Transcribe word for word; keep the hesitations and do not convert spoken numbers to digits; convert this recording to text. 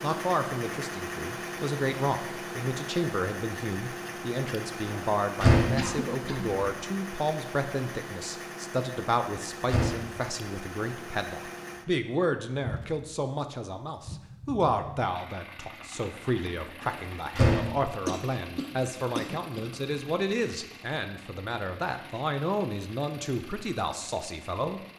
Not far from the trysting tree was a great rock, in which a chamber had been hewn, the entrance being barred by a massive oaken door two palms' breadth in thickness, studded about with spikes and fastened with a great padlock. Big words ne'er killed so much as a mouse. Who art thou that talkst so freely of cracking the head of Arthur a Bland? As for my countenance, it is what it is, and, for the matter of that, thine own is none too pretty, thou saucy fellow.